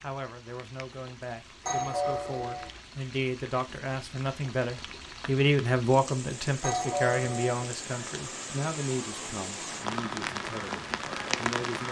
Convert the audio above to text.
However, there was no going back. They must go forward. Indeed, the doctor asked for nothing better. He would even have welcomed the tempest to carry him beyond this country. Now the need has come. The need is imperative. And there was no